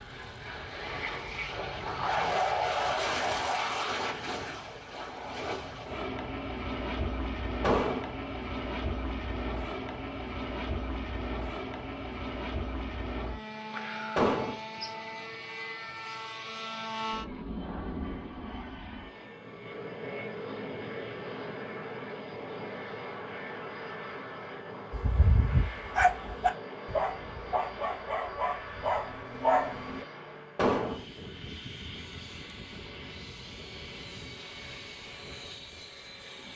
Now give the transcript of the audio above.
(no speech)